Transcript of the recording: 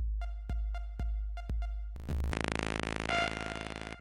(no speech)